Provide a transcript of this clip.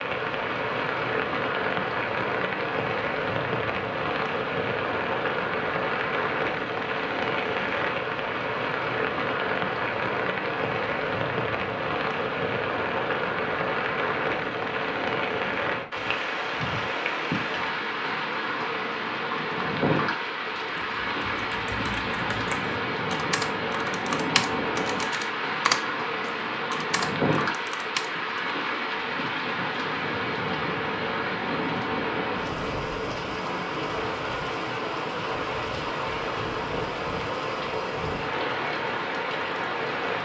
(no speech)